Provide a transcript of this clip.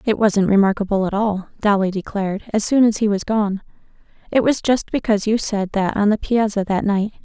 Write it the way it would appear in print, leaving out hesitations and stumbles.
"It wasn't remarkable at all," Dolly declared, as soon as he was gone. "It was just because you said that on the piazza that night.